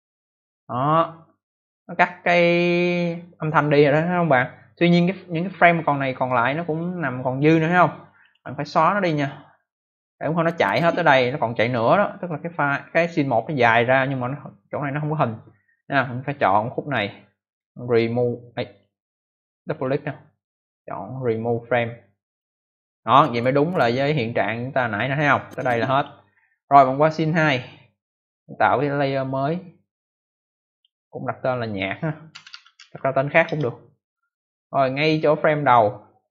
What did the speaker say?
Đó, nó cắt cái âm thanh đi rồi đó, thấy không bạn? Tuy nhiên những cái frame còn này còn lại nó cũng nằm còn dư nữa, thấy không? Bạn phải xóa nó đi nha. Để không nó chạy hết tới đây, nó còn chạy nữa đó, tức là cái scene 1 nó dài ra nhưng mà chỗ này nó không có hình. Nha, mình phải chọn khúc này, remove, double click nha. Chọn remove frame. Đó, vậy mới đúng lại với hiện trạng chúng ta nãy nè, thấy không? Tới đây là hết. Rồi bạn qua scene 2. Tạo cái layer mới. Cũng đặt tên là nhạc ha. Đặt ra tên khác cũng được. Rồi ngay chỗ frame đầu